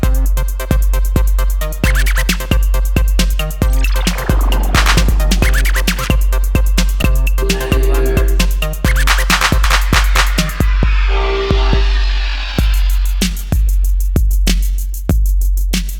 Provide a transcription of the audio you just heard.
(no speech)